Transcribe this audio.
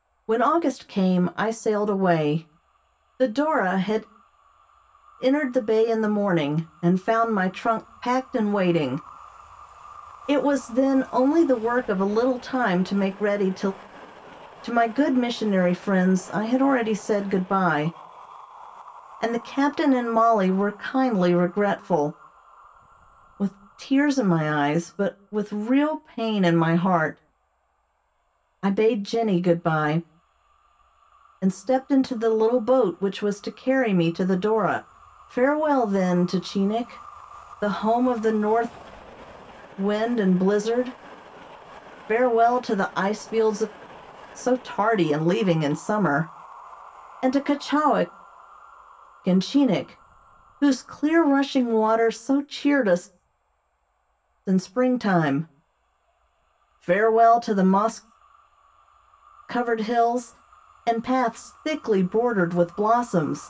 When August came I sailed away. The "Dora" had entered the bay in the morning, and found my trunk packed and waiting. It was then only the work of a little time to make ready to my good missionary friends I had already said good bye, and the captain and Mollie were kindly regretful. With tears in my eyes, but with real pain in my heart, I bade Jennie good bye, and stepped into the little boat which was to carry me to the "Dora." Farewell then to Chinik, the home of the north wind and blizzard. Farewell to the ice fields so tardy in leaving in summer, and to Keechawik and Chinik, whose clear rushing water so cheered us in springtime. Farewell to the moss-covered hills and paths thickly bordered with blossoms.